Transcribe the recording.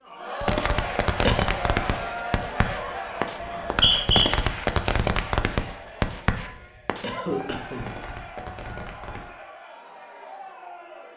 (no speech)